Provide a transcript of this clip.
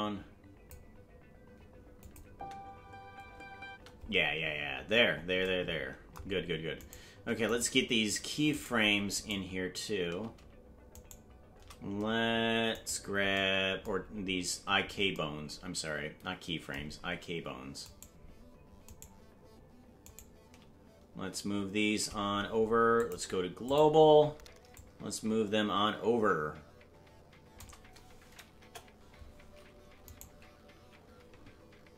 Yeah. There. Good. Okay, let's get these keyframes in here too. Let's grab, or these IK bones. I'm sorry, not keyframes, IK bones. Let's move these on over. Let's go to global. Let's move them on over.